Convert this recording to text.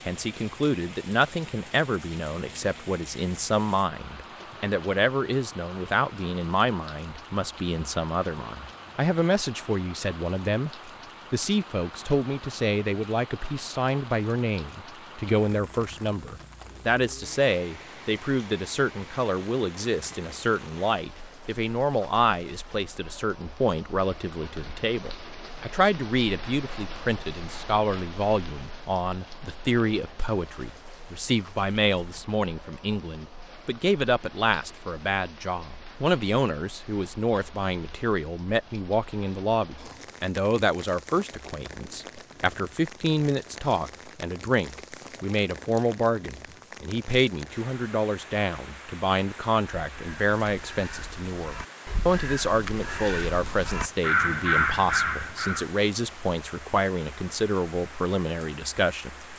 Hence he concluded that nothing can ever be known except what is in some mind, and that whatever is known without being in my mind must be in some other mind. "I have a message for you," said one of them. "The sea folks told me to say they would like a piece signed by your name, to go in their first number." That is to say, they prove that a certain color will exist in a certain light if a normal eye is placed at a certain point relatively to the table. I tried to read a beautifully printed and scholarly volume on The Theory of Poetry, received by mail this morning from England, but gave it up at last for a bad job. One of the owners, who was north buying material, met me walking in the lobby, and though that was our first acquaintance, after 15 minutes' talk and a drink, we made a formal bargain, and he paid me $200 down to bind the contract and bear my expenses to New Orleans. To go into this argument fully at our present stage would be impossible, since it raises points requiring a considerable preliminary discussion.